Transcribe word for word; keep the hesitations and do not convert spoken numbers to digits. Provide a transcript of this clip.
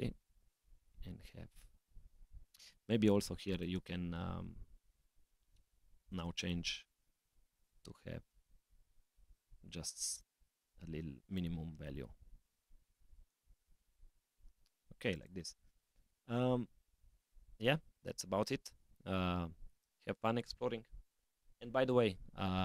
in and have maybe also here you can um, now change to have just a little minimum value. Okay, like this. Um, yeah, that's about it. Uh, have fun exploring. And by the way, uh,